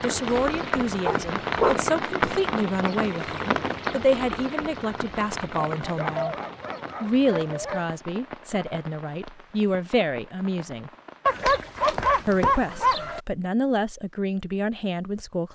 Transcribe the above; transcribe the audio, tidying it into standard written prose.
The sorority enthusiasm had so completely run away with them that they had even neglected basketball until now. "Really, Miss Crosby," said Edna Wright, "you are very amusing." Her request, but nonetheless agreeing to be on hand when school